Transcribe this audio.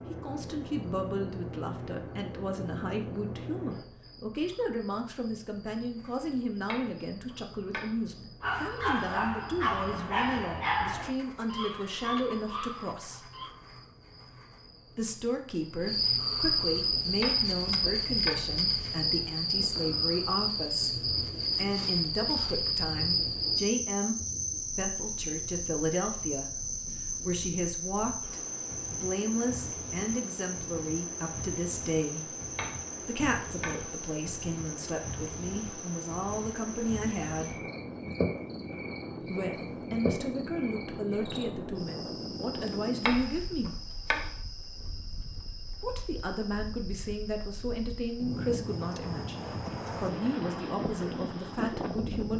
He constantly bubbled with laughter and was in a high good humor, occasional remarks from his companion causing him now and again to chuckle with amusement. Climbing down, the two boys ran along the stream until it was shallow enough to cross. The storekeeper quickly made known her condition at the anti-slavery office, and in double quick time, J.M. betheled her to Philadelphia, where she has walked blameless and exemplary up to this day. The cats about the place came and slept with me, and was all the company I had. Well, and Mr. Wicker looked alertly at the two men. What advice do you give me? What the other man could be saying that was so entertaining, Chris could not imagine, for he was the opposite of the fat, good-humored